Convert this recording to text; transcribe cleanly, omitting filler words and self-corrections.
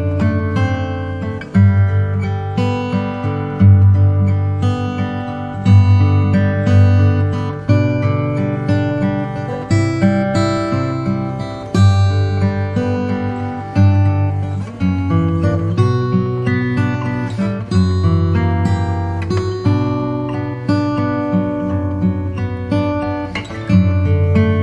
(no speech)